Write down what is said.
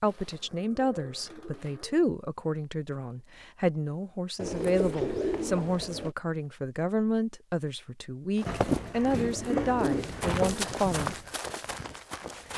Alpatich named others, but they too, according to Dron, had no horses available. Some horses were carting for the government, others were too weak, and others had died for want of pollen.